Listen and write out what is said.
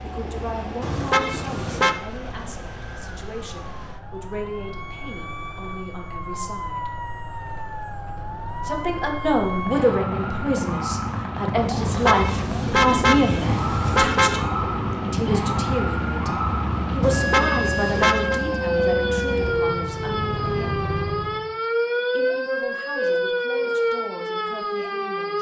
It could derive one moral solace in any aspect of the situation, but radiate pain only on every side. Something unknown, withering, and poisonous had entered his life, passed near him, touched him, and he was deteriorating. He was surprised by the number of details that intruded upon his uncanny memory. Innumerable houses with closed doors and curtained windows,